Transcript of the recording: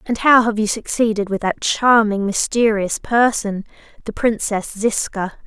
And how have you succeeded with that charming, mysterious person, the Princess Ziska?